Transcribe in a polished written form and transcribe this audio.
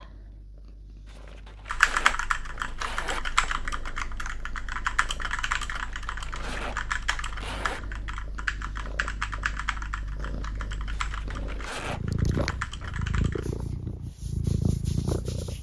(no speech)